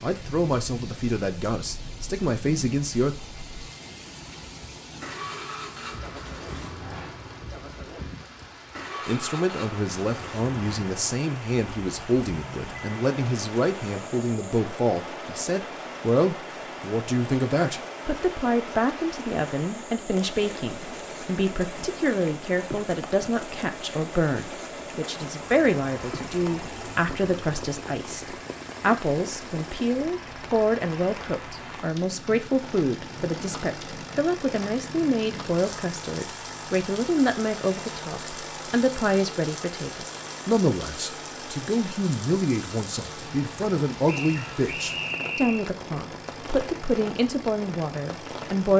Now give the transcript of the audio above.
I'd throw myself at the feet of that goddess, stick my face against the earth. Instrument of his left arm using the same hand he was holding it with, and letting his right hand holding the bow fall, he said, "Well, what do you think of that?" Put the pie back into the oven and finish baking, and be particularly careful that it does not catch or burn, which it is very liable to do after the crust is iced. Apples, when peeled, cored, and well cooked, are a most grateful food for the dyspeptic. Fill up with a nicely made boiled custard, grate a little nutmeg over the top, and the pie is ready for table. Nonetheless, to go humiliate oneself in front of an ugly bitch. Down with a cloth. Put the pudding into boiling water and boil